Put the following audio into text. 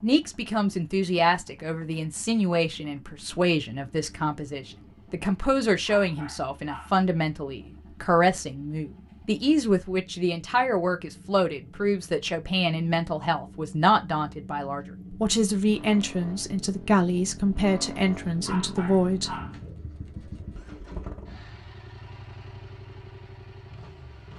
Niecks becomes enthusiastic over the insinuation and persuasion of this composition, the composer showing himself in a fundamentally caressing mood. The ease with which the entire work is floated proves that Chopin in mental health was not daunted by larger. What is a re-entrance into the galleys compared to entrance into the void?